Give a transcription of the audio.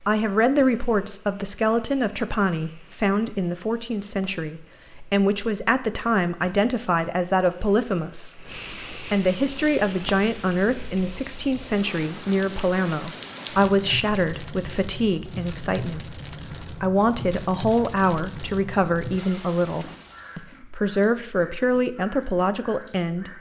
I have read the reports of the skeleton of Trapani, found in the 14th century, and which was at the time identified as that of Polyphemus, and the history of the giant unearthed in the 16th century near Palermo. I was shattered with fatigue and excitement. I wanted a whole hour to recover even a little. Preserved for a purely anthropological end,